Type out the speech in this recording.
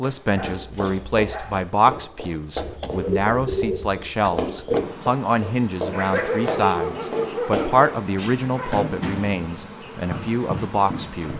List benches were replaced by box pews with narrow seats like shelves, hung on hinges around three sides, but part of the original pulpit remains and a few of the box pews.